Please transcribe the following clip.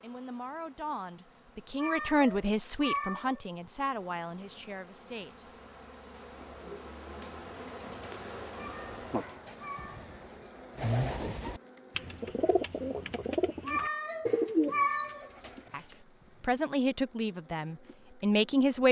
And when the morrow dawned, the king returned with his suite from hunting and sat a while in his chair of estate. Presently he took leave of them, and making his way